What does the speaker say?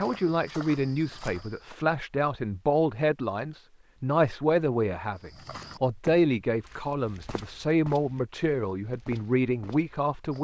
How would you like to read a newspaper that flashed out in bold headlines, "Nice weather we are having," or daily gave columns to the same old material you had been reading week after week?